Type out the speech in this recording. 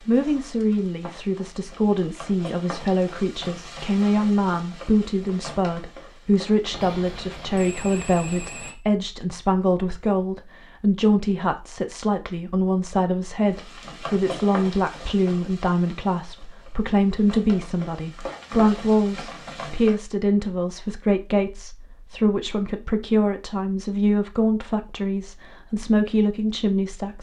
Moving serenely through this discordant sea of his fellow creatures came a young man, booted and spurred, whose rich doublet of cherry-coloured velvet, edged and spangled with gold, and jaunty hat set slightly on one side of his head, with its long black plume and diamond clasp, proclaimed him to be somebody. Blank walls, pierced at intervals with great gates, through which one could procure at times a view of gaunt factories and smoky-looking chimney-stacks,